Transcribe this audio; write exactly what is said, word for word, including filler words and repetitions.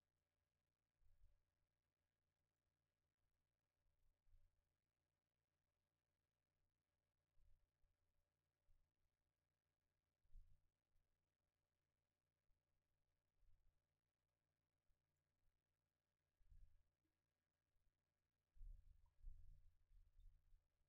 (no speech)